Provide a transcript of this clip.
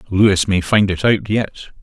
Lewis may find it out yet.